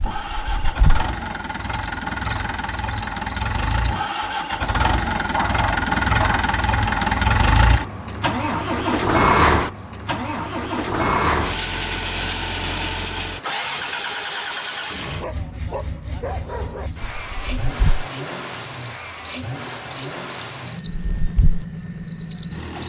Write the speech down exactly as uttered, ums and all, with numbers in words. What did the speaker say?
(no speech)